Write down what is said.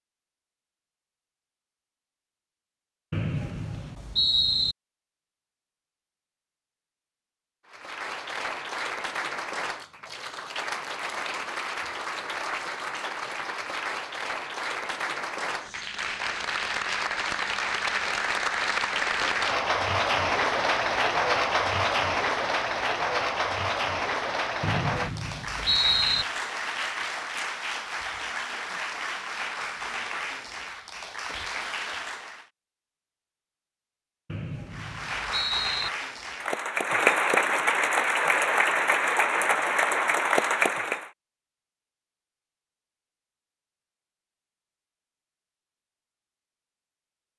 (no speech)